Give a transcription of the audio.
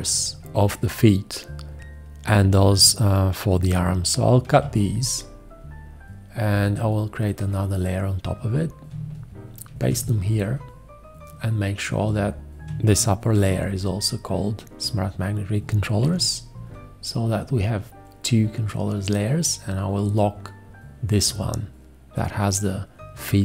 of the feet and those for the arms. So I'll cut these and I will create another layer on top of it, paste them here, and make sure that this upper layer is also called Smart Magnet Rig Controllers, so that we have two controllers layers, and I will lock this one that has the feet